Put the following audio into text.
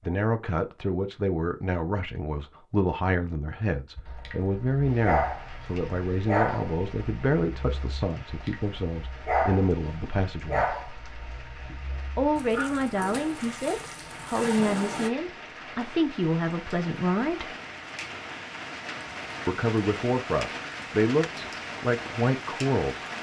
The narrow cut through which they were now rushing was little higher than their heads, and was very narrow, so that by raising their elbows they could barely touch the side to keep themselves in the middle of the passageway. "All ready, my darling," he said, holding out his hand. "I think you will have a pleasant ride." Were covered with hoarfrost. They looked like white corals,